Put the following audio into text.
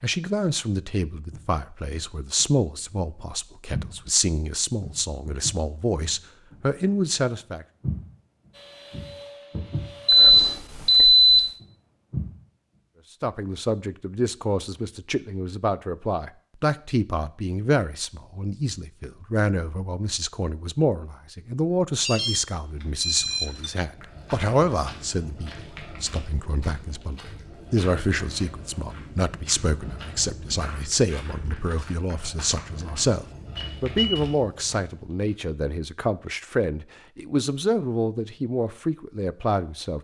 As she glanced from the table to the fireplace, where the smallest of all possible kettles was singing a small song in a small voice, her inward satisfaction stopping the subject of discourse as Mr. Chitling was about to reply. The black teapot, being very small and easily filled, ran over while Mrs. Corney was moralizing, and the water slightly scalded Mrs. Corney's hand. "But however," said the beadle, stopping to unpack his bundle, "these are official secrets, Mom, not to be spoken of, except, as I may say, among the parochial officers such as ourselves." But being of a more excitable nature than his accomplished friend, it was observable that he more frequently applied himself